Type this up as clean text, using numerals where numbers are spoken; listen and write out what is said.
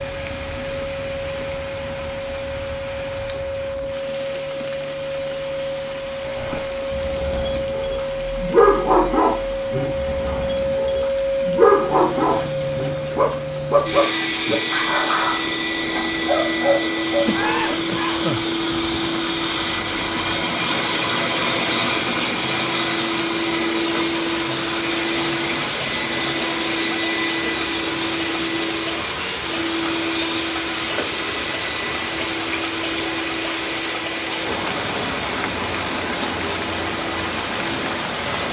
(no speech)